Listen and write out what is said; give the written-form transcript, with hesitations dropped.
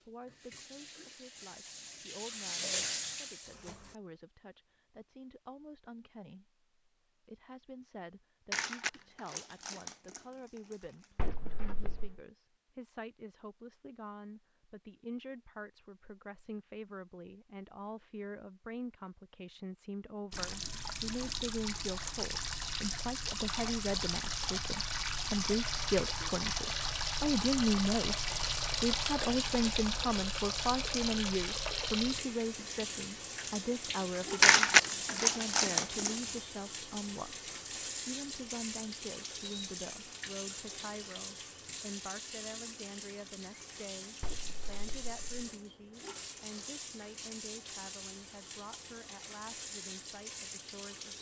Toward the close of his life the old man was credited with powers of touch that seemed almost uncanny. It has been said that he could tell at once the color of a ribbon placed between his fingers. His sight is hopelessly gone, but the injured parts were progressing favorably, and all fear of brain complications seemed over. He made Vivian feel cold, in spite of the heavy red damask written on Grace Gilt's torn face. "I genuinely know. We've had old friends in common for far too many years for me to raise objections at this hour of the day. I did not dare to leave the shelf unlocked, even to run downstairs to ring the bell." Rode to Cairo, embarked at Alexandria the next day, landed at Brindisi, and this night and day travelling had brought her at last within sight of the shores of